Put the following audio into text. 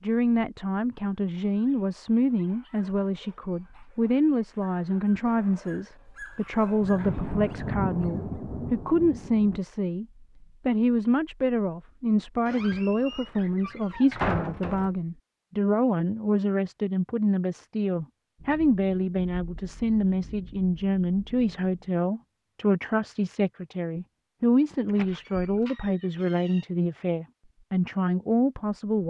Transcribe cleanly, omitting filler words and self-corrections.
During that time, Countess Jeanne was smoothing as well as she could, with endless lies and contrivances, the troubles of the perplexed cardinal, who couldn't seem to see that he was much better off in spite of his loyal performance of his part of the bargain. De Rohan was arrested and put in the Bastille, having barely been able to send a message in German to his hotel to a trusty secretary, who instantly destroyed all the papers relating to the affair, and trying all possible